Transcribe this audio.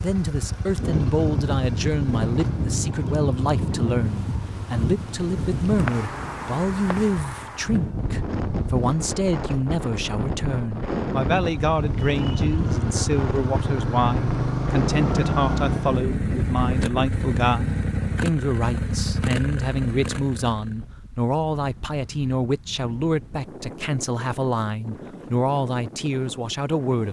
Then to this earthen bowl did I adjourn my lip the secret well of life to learn, and lip to lip it murmured, while you live, drink, for one stead you never shall return. My valley-guarded granges and silver waters wide, content at heart I followed with my delightful guide. Finger writes, and having writ moves on, nor all thy piety nor wit shall lure it back to cancel half a line, nor all thy tears wash out a word of